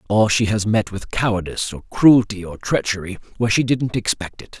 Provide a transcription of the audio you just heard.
or she has met with cowardice or cruelty or treachery where she didn't expect it.